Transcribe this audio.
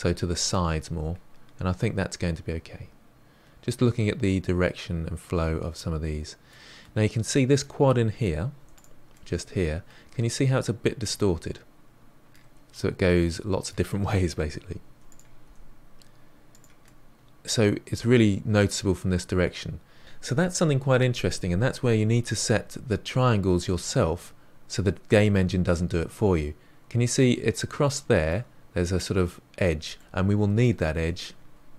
so to the sides more, and I think that's going to be okay. Just looking at the direction and flow of some of these. Now you can see this quad in here, just here, can you see how it's a bit distorted? So it goes lots of different ways basically. So it's really noticeable from this direction. So that's something quite interesting, and that's where you need to set the triangles yourself so the game engine doesn't do it for you. Can you see it's across there, there's a sort of edge, and we will need that edge